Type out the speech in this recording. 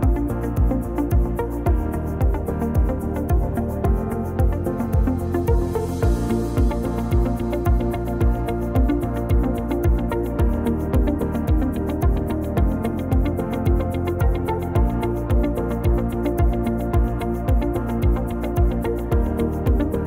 (no speech)